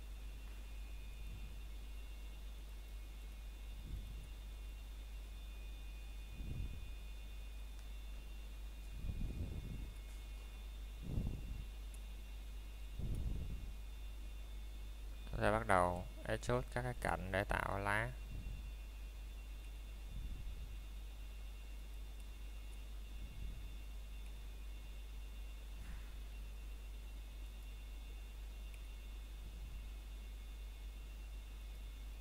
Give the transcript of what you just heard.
Chúng ta bắt đầu extrude các cái cạnh để tạo lá.